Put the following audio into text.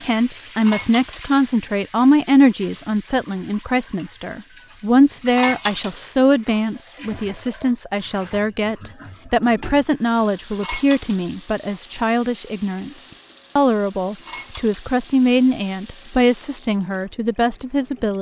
Hence, I must next concentrate all my energies on settling in Christminster. Once there, I shall so advance, with the assistance I shall there get, that my present knowledge will appear to me but as childish ignorance. Tolerable to his crusty maiden aunt, by assisting her to the best of his ability